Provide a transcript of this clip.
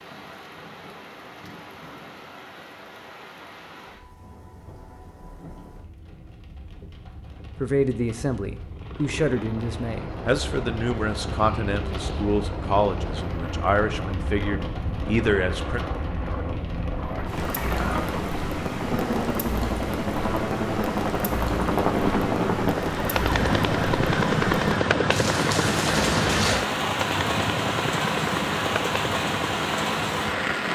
pervaded the assembly, who shuddered in dismay. As for the numerous continental schools and colleges in which Irishmen figured either as